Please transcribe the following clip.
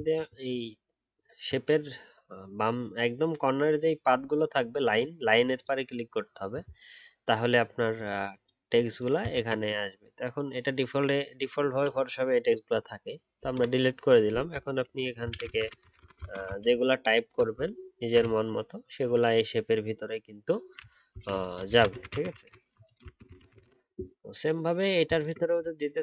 এই শেপের বাম একদম কর্নারে যেই পাতগুলো থাকবে লাইনের পারে ক্লিক করতে হবে, তাহলে আপনার টেক্সট গুলা এখানে আসবে। এখন এটা ডিফল্ট ভাবে ফটোশপে এই টেক্সট গুলা থাকে, তো আমরা ডিলিট করে দিলাম। এখন আপনি এখান থেকে যেগুলা টাইপ করবেন নিজের মন মতো সেগুলা এই শেপের ভিতরে কিন্তু যাবে, ঠিক আছে। সেম ভাবে এটার ভিতরেও যদি দিতে